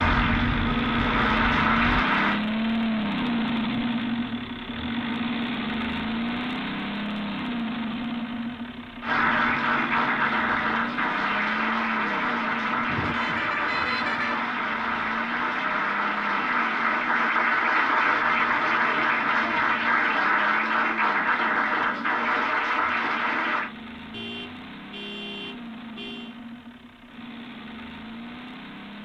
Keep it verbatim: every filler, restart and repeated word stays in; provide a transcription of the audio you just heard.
(no speech)